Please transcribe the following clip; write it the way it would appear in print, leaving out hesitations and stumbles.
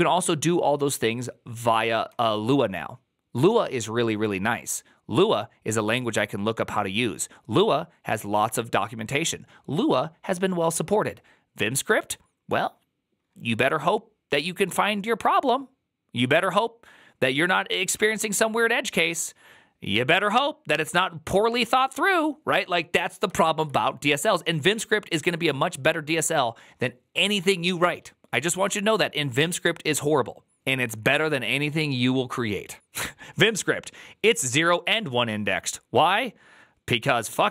You can also do all those things via Lua now. Lua is really, really nice. Lua is a language I can look up how to use. Lua has lots of documentation. Lua has been well supported. Vimscript, well, you better hope that you can find your problem. You better hope that you're not experiencing some weird edge case. You better hope that it's not poorly thought through, right? Like, that's the problem about DSLs. And Vimscript is going to be a much better DSL than anything you write. I just want you to know that. And Vimscript is horrible. And it's better than anything you will create. Vimscript, it's 0 and 1 indexed. Why? Because fuck